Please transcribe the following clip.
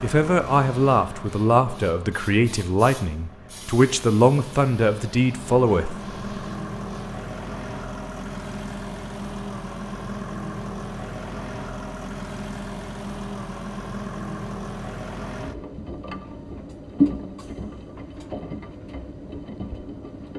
If ever I have laughed with the laughter of the creative lightning, to which the long thunder of the deed followeth,